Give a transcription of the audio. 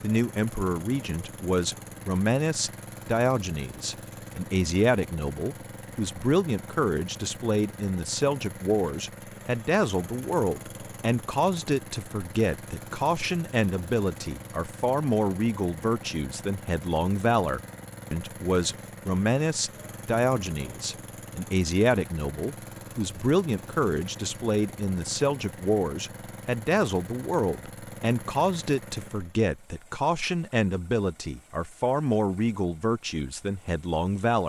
The new emperor-regent was Romanus Diogenes, an Asiatic noble whose brilliant courage displayed in the Seljuk Wars had dazzled the world and caused it to forget that caution and ability are far more regal virtues than headlong valor. It was Romanus Diogenes, an Asiatic noble whose brilliant courage displayed in the Seljuk Wars had dazzled the world and caused it to forget that caution and ability are far more regal virtues than headlong valor.